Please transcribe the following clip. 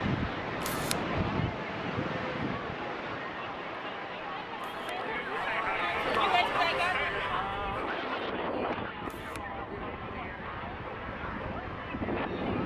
(no speech)